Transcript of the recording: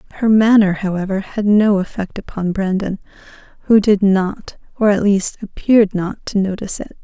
Her manner, however, had no effect upon Brandon, who did not, or at least appeared not, to notice it.